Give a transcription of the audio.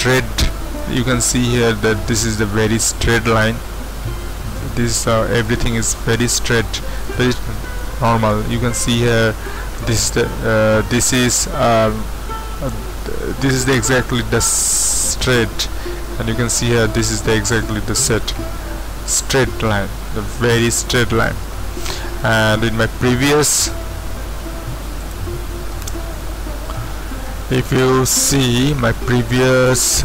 straight. You can see here that this is the very straight line. This everything is very straight, very normal. You can see here this is exactly the straight, and you can see here this is exactly the straight line, the very straight line. And in my previous, if you see my previous